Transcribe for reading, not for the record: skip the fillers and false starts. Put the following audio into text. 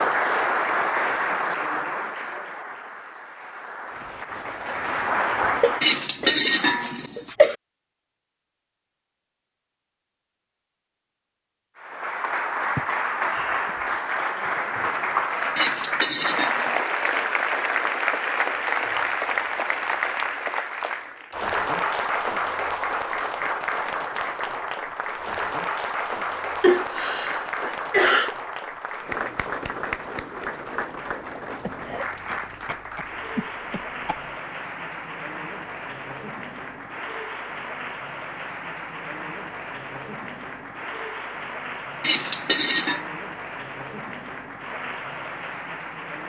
(no speech)